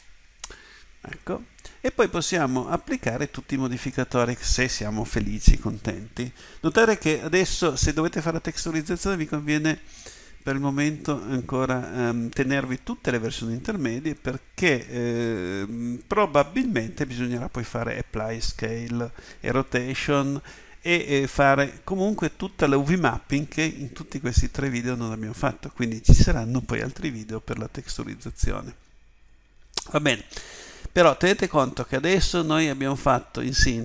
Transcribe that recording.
Ecco. E poi possiamo applicare tutti i modificatori se siamo felici, contenti. Notare che adesso, se dovete fare la texturizzazione, vi conviene per il momento ancora tenervi tutte le versioni intermedie, perché probabilmente bisognerà poi fare apply, scale e rotation e fare comunque tutta la UV mapping che in tutti questi 3 video non abbiamo fatto, quindi ci saranno poi altri video per la texturizzazione. Va bene. Però tenete conto che adesso noi abbiamo fatto in sintesi